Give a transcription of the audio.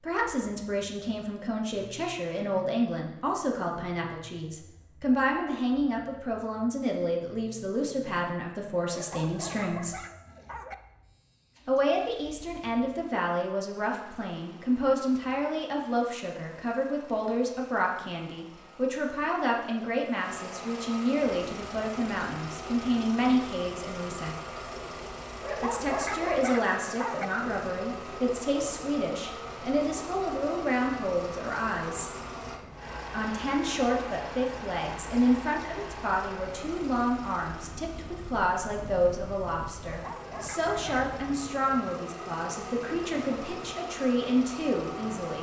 Perhaps his inspiration came from cone-shaped Cheshire in Old England, also called pineapple cheese, combined with the hanging up of provolones in Italy that leaves the looser pattern of the 4 sustaining strings. Away at the eastern end of the valley was a rough plain, composed entirely of loaf sugar covered with boulders of rock candy, which were piled up in great masses reaching nearly to the foot of the mountains, containing many caves and recesses. Its texture is elastic but not rubbery, its taste sweetish, and it is full of little round holes or eyes on 10 short but thick legs, and in front of its body were 2 long arms tipped with claws like those of a lobster. So sharp and strong were these claws that the creature could pinch a tree in 2 easily.